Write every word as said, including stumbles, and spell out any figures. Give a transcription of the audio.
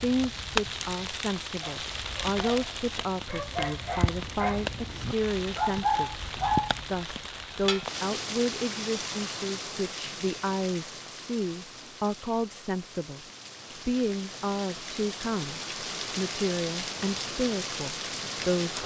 things which are sensible are those which are perceived by the five exterior senses. Thus those outward existences which the eyes see are called sensible. Beings are of two kinds, material and spiritual. Those